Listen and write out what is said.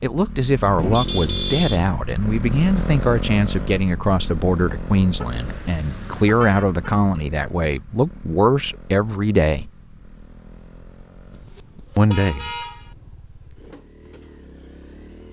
It looked as if our luck was dead out, and we began to think our chance of getting across the border to Queensland and clear out of the colony that way looked worse every day. One day,